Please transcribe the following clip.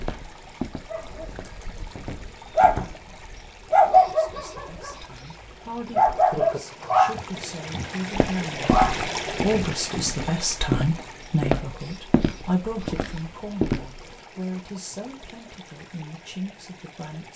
August is the best time, neighbourhood. I brought it from Cornwall, where it is so plentiful in the chinks of the